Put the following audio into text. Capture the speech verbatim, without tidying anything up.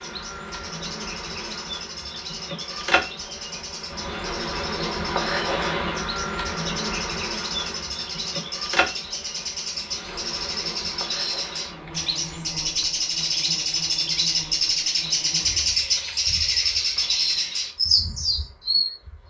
(no speech)